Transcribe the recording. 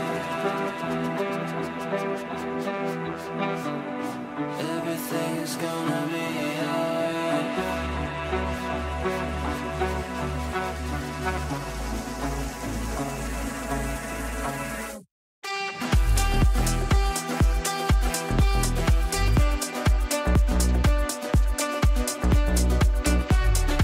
Everything's gonna be alright.